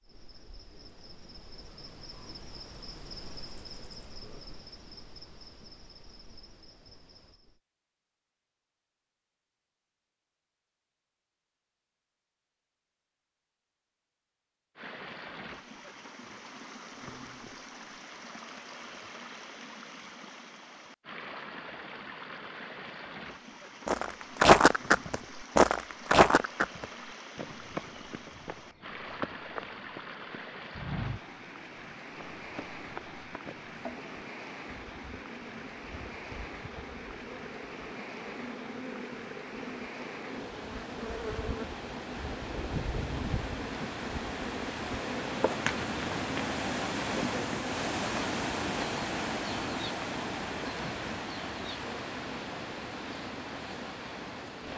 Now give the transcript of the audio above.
(no speech)